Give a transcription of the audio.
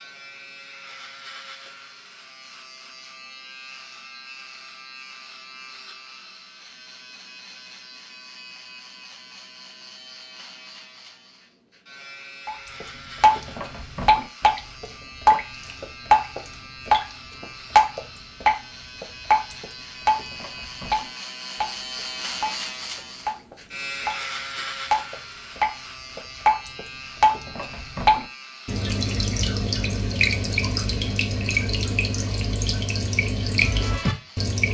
(no speech)